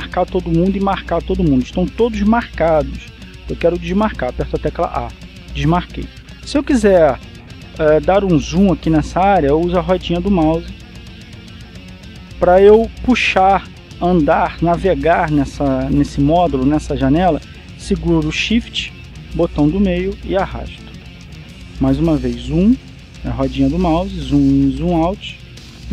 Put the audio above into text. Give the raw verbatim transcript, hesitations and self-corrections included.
marcar todo mundo e marcar todo mundo. Estão todos marcados. Eu quero desmarcar, aperto a tecla A. Desmarquei. Se eu quiser uh, dar um zoom aqui nessa área, eu uso a rodinha do mouse para eu puxar, andar, navegar nessa, nesse módulo, nessa janela. Seguro o Shift, botão do meio e arrasto. Mais uma vez, zoom, a rodinha do mouse, zoom in, zoom out.